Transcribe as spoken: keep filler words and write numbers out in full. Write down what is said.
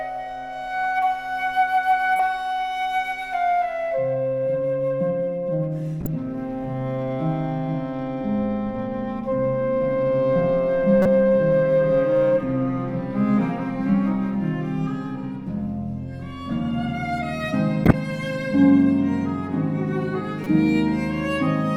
(no speech)